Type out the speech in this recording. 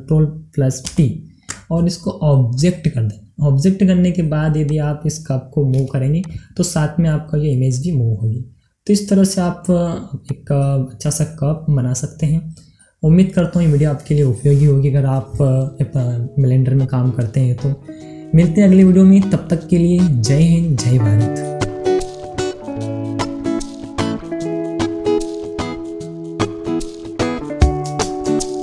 Ctrl+T और इसको object कर दें। ऑब्जेक्ट करने के बाद यदि आप इस कप को मूव करेंगे तो साथ में आपका ये इमेज भी मूव होगी। तो इस तरह से आप एक अच्छा सा कप बना सकते हैं। उम्मीद करता हूँ ये वीडियो आपके लिए उपयोगी होगी अगर आप ब्लेंडर में काम करते हैं तो। मिलते हैं अगली वीडियो में, तब तक के लिए जय हिंद, जय भारत।